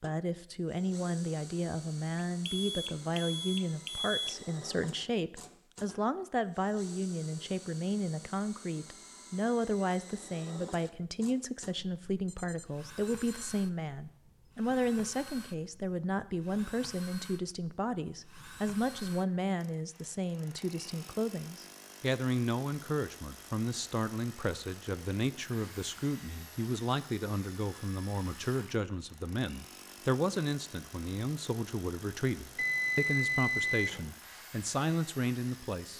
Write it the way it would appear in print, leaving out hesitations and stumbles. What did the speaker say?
But if to anyone the idea of a man be but the vital union of parts in a certain shape, as long as that vital union and shape remain in a concrete, no otherwise the same, but by a continued succession of fleeting particles, it will be the same man. And whether in the second case there would not be one person in two distinct bodies, as much as one man is the same in two distinct clothings. Gathering no encouragement from this startling presage of the nature of the scrutiny he was likely to undergo from the more mature judgments of the men, there was an instant when the young soldier would have retreated, taken his proper station, and silence reigned in the place,